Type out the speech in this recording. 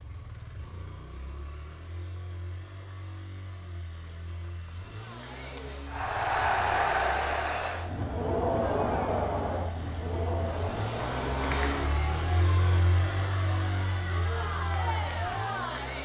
(no speech)